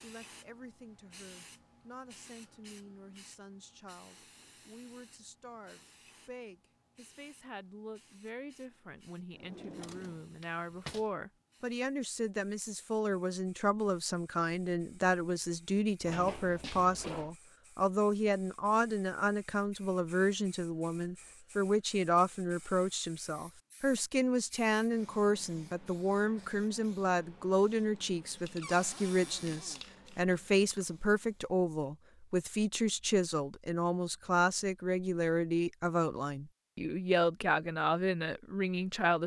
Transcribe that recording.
He left everything to her, not a cent to me nor his son's child. We were to starve, beg. His face had looked very different when he entered the room an hour before. But he understood that Mrs. Fuller was in trouble of some kind and that it was his duty to help her if possible, although he had an odd and unaccountable aversion to the woman, for which he had often reproached himself. Her skin was tanned and coarsened, but the warm, crimson blood glowed in her cheeks with a dusky richness, and her face was a perfect oval, with features chiseled in almost classic regularity of outline. You yelled Kaganov in a ringing childish